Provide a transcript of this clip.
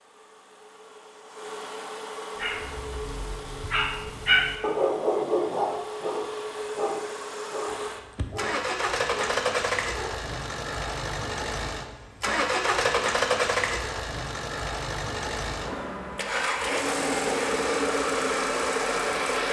(no speech)